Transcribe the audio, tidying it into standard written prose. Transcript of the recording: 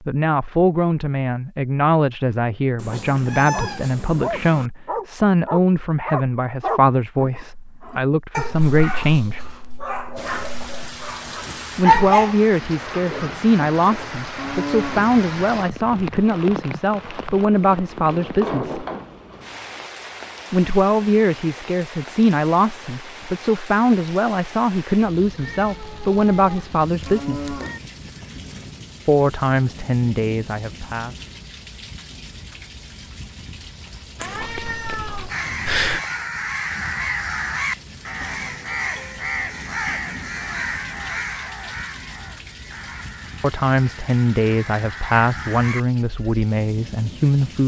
but now full grown to man, acknowledged as I hear by John the Baptist, and in public shown, Son owned from heaven by his Father's voice, I looked for some great change. When 12 years he scarce had seen, I lost him, but so found as well I saw he could not lose himself, but went about his Father's business. When 12 years he scarce had seen, I lost him, but so found as well I saw he could not lose himself, but went about his Father's business. 4 times 10 days I have passed. Four times 10 days I have passed wandering this woody maze, and human food